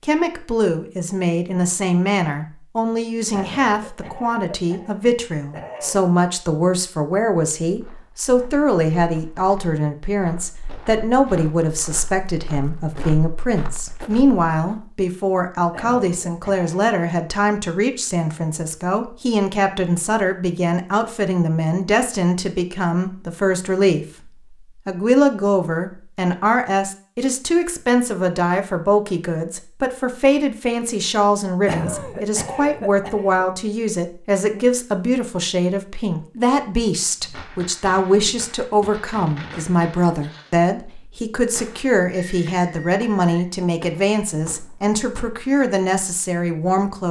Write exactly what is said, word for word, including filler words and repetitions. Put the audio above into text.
Chemic blue is made in the same manner, only using half the quantity of vitriol. So much the worse for wear was he, so thoroughly had he altered in appearance, that nobody would have suspected him of being a prince. Meanwhile, before Alcalde Sinclair's letter had time to reach San Francisco, he and Captain Sutter began outfitting the men destined to become the First Relief. Aguila Glover and R S It is too expensive a dye for bulky goods, but for faded fancy shawls and ribbons, it is quite worth the while to use it, as it gives a beautiful shade of pink. That beast, which thou wishest to overcome, is my brother. Said he could secure, if he had the ready money to make advances, and to procure the necessary warm clothes